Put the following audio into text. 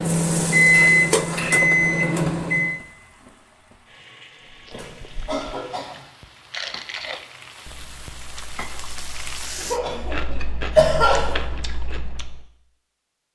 (no speech)